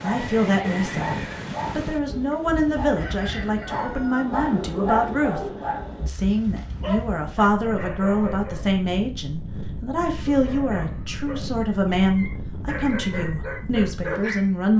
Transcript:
I feel that myself, but there is no one in the village I should like to open my mind to about Ruth, seeing that you are a father of a girl about the same age, and that I feel you are a true sort of a man. I come to you, newspapers, and run